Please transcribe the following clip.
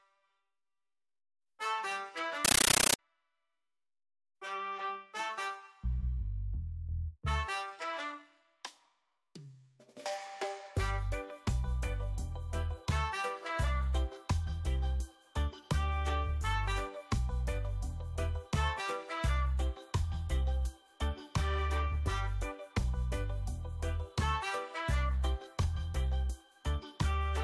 (no speech)